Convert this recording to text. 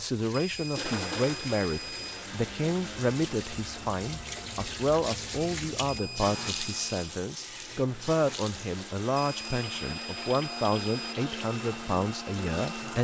consideration of his great merit, the king remitted his fine, as well as all the other parts of his sentence, conferred on him a large pension of 1800 pounds a year, and